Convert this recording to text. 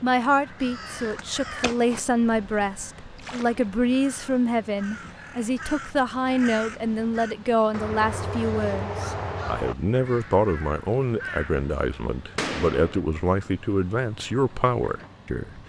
My heart beat so it shook the lace on my breast, like a breeze from heaven, as he took the high note and then let it go on the last few words. I have never thought of my own aggrandizement, but as it was likely to advance your power.